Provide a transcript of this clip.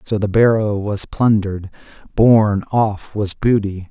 So the barrow was plundered, borne off was booty.